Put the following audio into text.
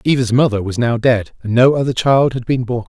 Eva's mother was now dead, and no other child had been born.